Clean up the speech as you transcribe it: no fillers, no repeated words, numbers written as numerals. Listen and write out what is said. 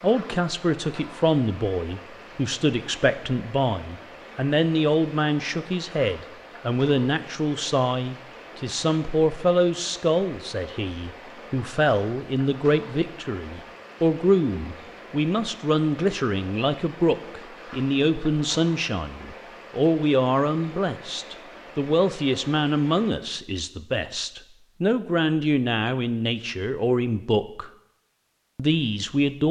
Old Caspar took it from the boy, who stood expectant by, and then the old man shook his head, and with a natural sigh, "'Tis some poor fellow's skull," said he, "who fell in the great victory. Or groom, we must run glittering like a brook in the open sunshine, or we are unblessed. The wealthiest man among us is the best. No grandeur now in nature or in book, these we adorn